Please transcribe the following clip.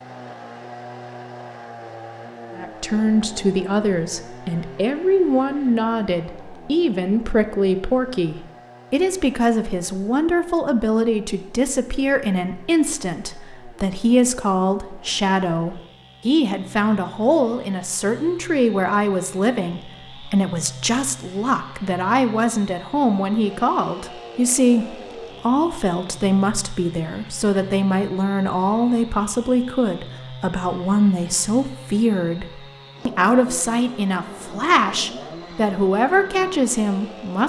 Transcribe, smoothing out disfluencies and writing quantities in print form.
Jack turned to the others, and everyone nodded, even Prickly Porky. It is because of his wonderful ability to disappear in an instant that he is called Shadow. He had found a hole in a certain tree where I was living, and it was just luck that I wasn't at home when he called. You see, all felt they must be there so that they might learn all they possibly could about one they so feared. Out of sight in a flash, that whoever catches him must